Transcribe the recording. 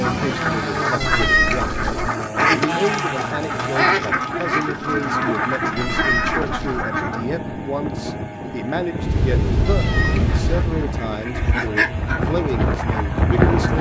Once he managed to get hurt several times before flowing his nose vigorously